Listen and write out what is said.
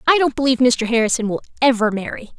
I don't believe Mr. Harrison will ever marry.